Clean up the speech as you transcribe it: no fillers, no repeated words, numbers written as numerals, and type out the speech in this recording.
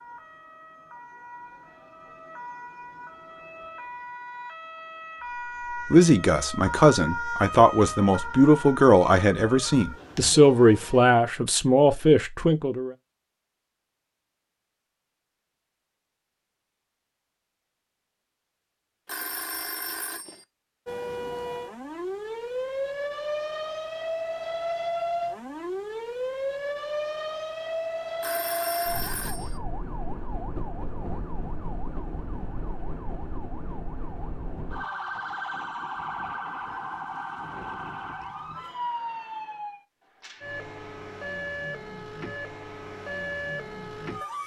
Lizzie Gus, my cousin, I thought was the most beautiful girl I had ever seen. The silvery flash of small fish twinkled around.